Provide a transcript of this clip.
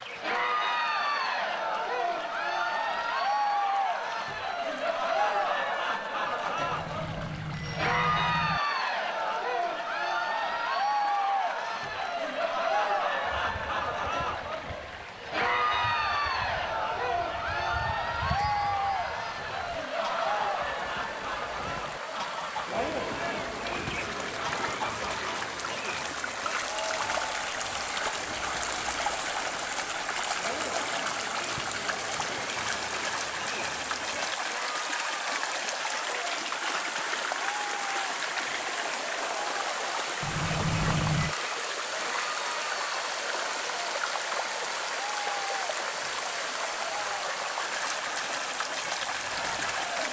(no speech)